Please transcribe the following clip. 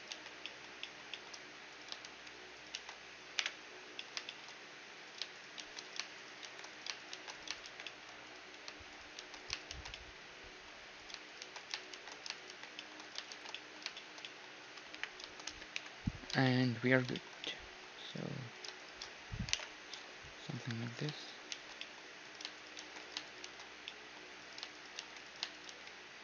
And we are good. So something like this.